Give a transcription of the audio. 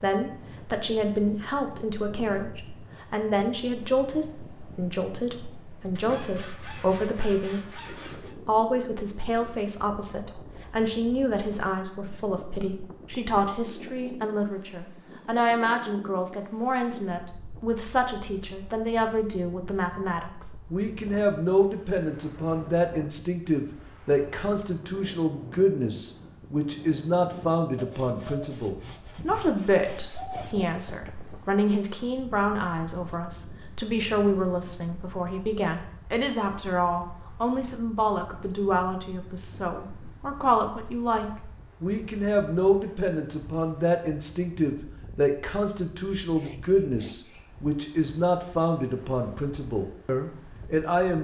then that she had been helped into a carriage, and then she had jolted and jolted and jolted over the pavings, always with his pale face opposite, and she knew that his eyes were full of pity. She taught history and literature, and I imagine girls get more intimate with such a teacher than they ever do with the mathematics. We can have no dependence upon that instinctive, that constitutional goodness which is not founded upon principle. Not a bit, he answered, running his keen brown eyes over us to be sure we were listening before he began. It is, after all, only symbolic of the duality of the soul, or call it what you like. We can have no dependence upon that instinctive, that constitutional goodness which is not founded upon principle. And I am